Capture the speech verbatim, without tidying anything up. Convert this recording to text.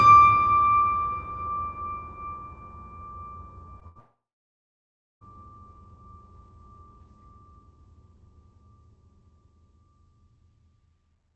(no speech)